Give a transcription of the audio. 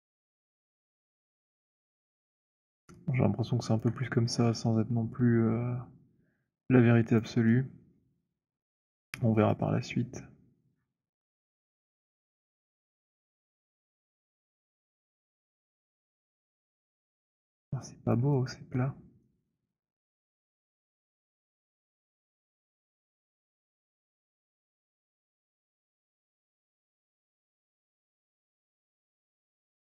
J'ai l'impression que c'est un peu plus comme ça, sans être non plus, la vérité absolue. On verra par la suite. Ah, c'est pas beau, c'est plat.